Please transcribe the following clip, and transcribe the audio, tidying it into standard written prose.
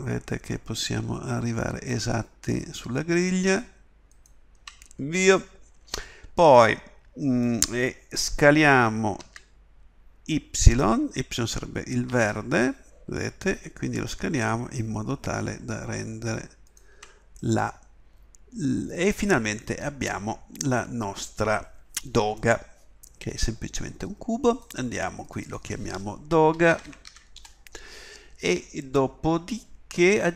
vedete che possiamo arrivare esatti sulla griglia. Via. Poi scaliamo y sarebbe il verde, vedete, e quindi lo scaliamo in modo tale da rendere e finalmente abbiamo la nostra doga, che è semplicemente un cubo. Andiamo qui, lo chiamiamo doga, e dopodiché